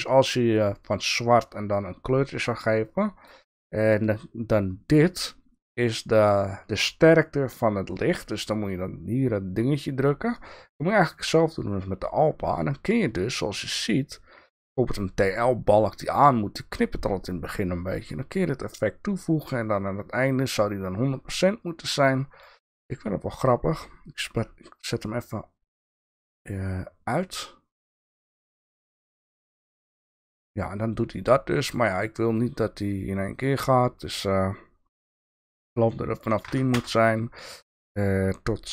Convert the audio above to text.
Dus als je van zwart en dan een kleurtje zou geven. En dan dit is de sterkte van het licht. Dus dan moet je dan hier het dingetje drukken. Dat moet je eigenlijk hetzelfde doen als met de Alpa. En dan kun je dus, zoals je ziet, bijvoorbeeld een TL-balk die aan moet. Die knippert altijd in het begin een beetje. Dan kun je dit effect toevoegen. En dan aan het einde zou die dan 100% moeten zijn. Ik vind het wel grappig. Ik zet hem even uit. Ja, en dan doet hij dat dus. Maar ja, ik wil niet dat hij in één keer gaat. Dus ik geloof dat het vanaf 10 moet zijn. Tot